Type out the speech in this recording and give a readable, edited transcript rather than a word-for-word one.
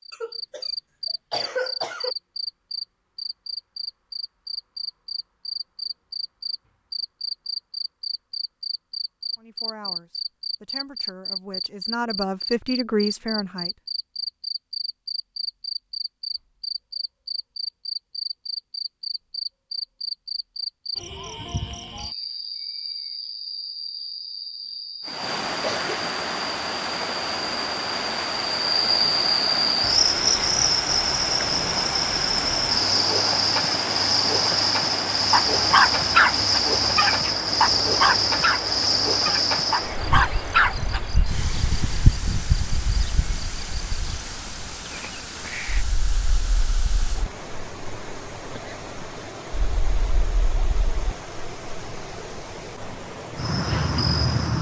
24 hours, the temperature of which is not above 50 degrees Fahrenheit.